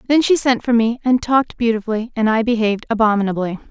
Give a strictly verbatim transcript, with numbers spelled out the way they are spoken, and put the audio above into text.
Then she sent for me and talked beautifully, and I behaved abominably.